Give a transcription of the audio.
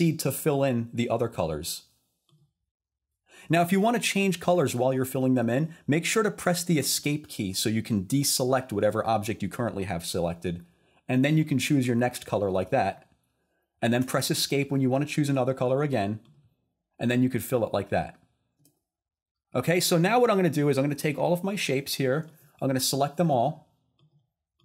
to fill in the other colors. Now, if you want to change colors while you're filling them in, make sure to press the Escape key so you can deselect whatever object you currently have selected. And then you can choose your next color like that. And then press Escape when you want to choose another color again. And then you could fill it like that. Okay, so now what I'm going to do is I'm going to take all of my shapes here. I'm going to select them all.